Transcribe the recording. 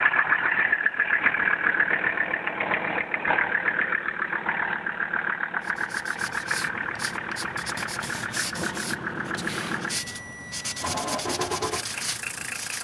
(no speech)